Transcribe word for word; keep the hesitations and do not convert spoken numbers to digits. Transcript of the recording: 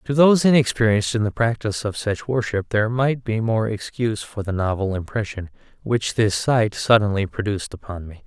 To those inexperienced in the practice of such worship, there might be more excuse for the novel impression which this sight suddenly produced upon me.